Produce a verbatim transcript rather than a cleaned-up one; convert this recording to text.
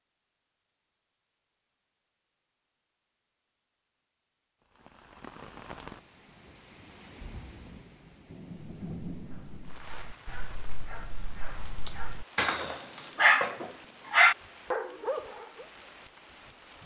(no speech)